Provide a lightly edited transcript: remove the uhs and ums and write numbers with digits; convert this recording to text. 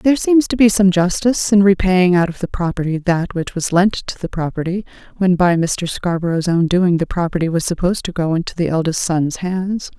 There seems to be some justice in repaying out of the property that which was lent to the property, when by Mr. Scarborough's own doing the property was supposed to go into the eldest son's hands.